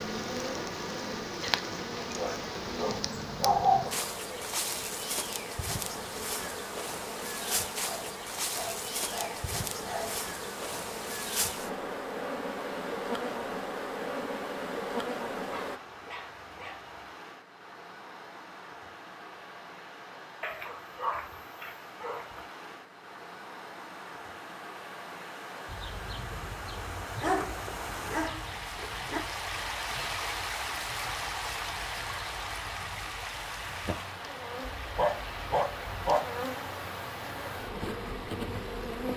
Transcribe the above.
(no speech)